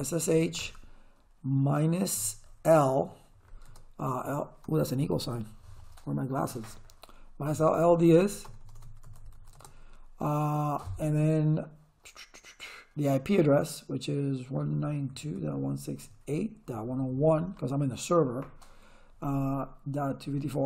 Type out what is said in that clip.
SSH minus L, oh, that's an equal sign. Where are my glasses? Minus L LDS, and then the IP address, which is 192.168.101, because I'm in the server, .254.